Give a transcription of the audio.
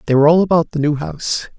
They were all about the new house.